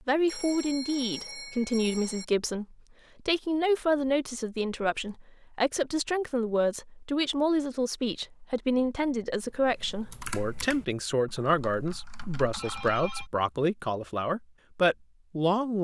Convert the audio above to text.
"Very forward indeed," continued Mrs. Gibson, taking no further notice of the interruption, except to strengthen the words, to which Molly's little speech had been intended as a correction. "More tempting sorts in our gardens. Brussels sprouts, broccoli, cauliflower. But long